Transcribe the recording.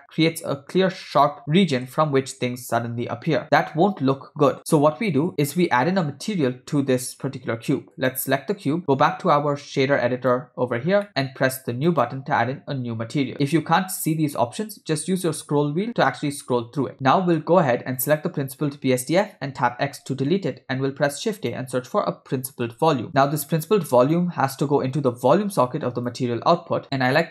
creates a clear sharp region from which things suddenly appear. That won't look good. So what we do is we add in a material to this particular cube. Let's select the cube, go back to our shader editor over here and press the new button to add in a new material. If you can't see these options, just use your scroll wheel to actually scroll through it. Now we'll go ahead and select the principled BSDF and tap X to delete it, and we'll press Shift A and search for a principled volume. Now this principled volume has to go into the volume socket of the material output, and I like